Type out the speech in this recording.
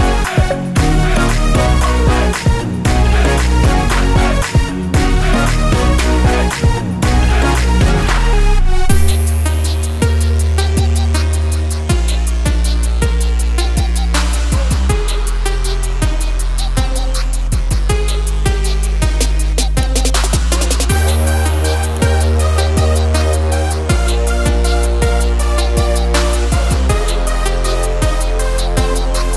(no speech)